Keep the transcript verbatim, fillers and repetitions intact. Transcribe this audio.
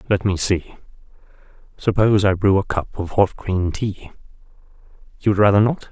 Let me see. Suppose I brew a cup of hot green tea. You'd rather not?